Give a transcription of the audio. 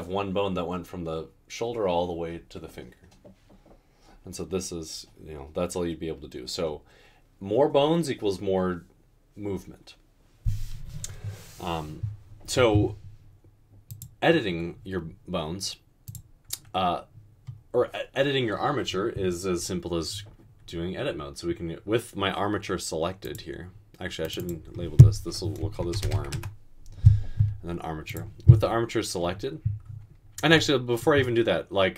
one bone that went from the shoulder all the way to the finger. And so this is, you know, that's all you'd be able to do. So more bones equals more movement. So editing your bones, or editing your armature is as simple as doing edit mode. So we can, with my armature selected here, actually I shouldn't label this, we'll call this worm, and then armature. With the armature selected, and actually before I even do that, like